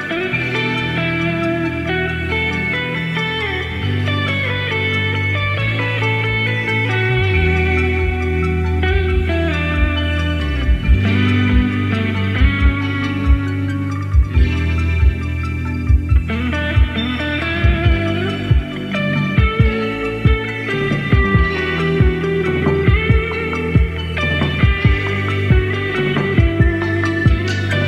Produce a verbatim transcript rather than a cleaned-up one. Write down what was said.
(no speech)